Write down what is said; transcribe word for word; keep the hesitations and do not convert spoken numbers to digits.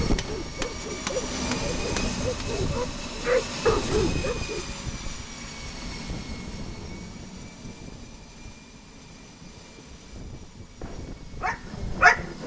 (no speech)